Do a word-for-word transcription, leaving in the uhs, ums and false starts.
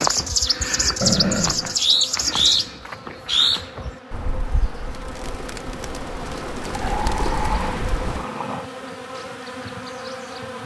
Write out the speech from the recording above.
(no speech)